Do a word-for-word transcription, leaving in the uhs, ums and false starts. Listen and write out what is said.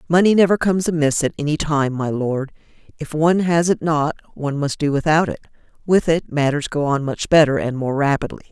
Money never comes amiss at any time, my lord. If one has it not, one must do without it. With it, matters go on much better and more rapidly.